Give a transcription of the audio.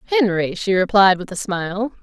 "Henry," she replied with a smile.